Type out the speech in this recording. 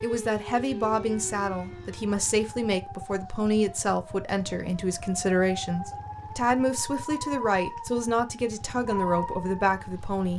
It was that heavy bobbing saddle that he must safely make before the pony itself would enter into his considerations. Tad moved swiftly to the right so as not to get a tug on the rope over the back of the pony.